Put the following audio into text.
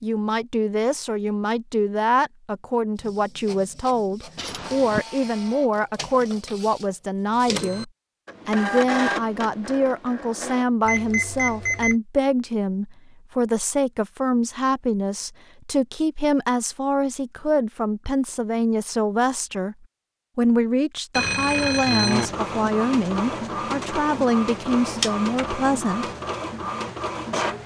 you might do this or you might do that according to what you was told, or even more according to what was denied you. And then I got dear Uncle Sam by himself and begged him, for the sake of Firm's happiness, to keep him as far as he could from Pennsylvania Sylvester. When we reached the higher lands of Wyoming, our traveling became still more pleasant.